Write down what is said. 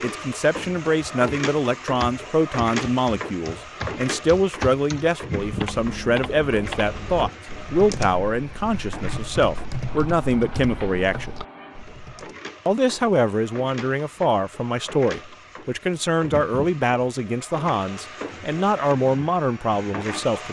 Its conception embraced nothing but electrons, protons, and molecules, and still was struggling desperately for some shred of evidence that thought, willpower, and consciousness of self were nothing but chemical reactions. All this, however, is wandering afar from my story, which concerns our early battles against the Hans, and not our more modern problems of self-control.